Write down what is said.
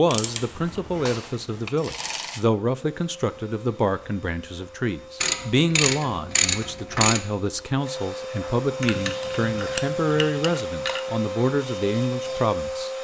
was the principal edifice of the village, though roughly constructed of the bark and branches of trees, being the lodge in which the tribe held its councils and public meetings during their temporary residence on the borders of the English province.